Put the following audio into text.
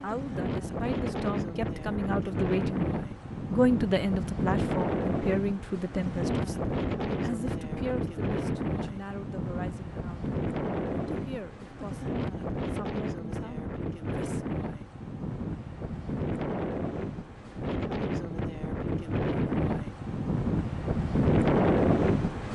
Auda, despite the storm, kept coming out of the waiting room, going to the end of the platform and peering through the tempest of snow, as if to peer through the mist which narrowed the horizon around her, and to hear, if possible, some pleasant sound, crisp.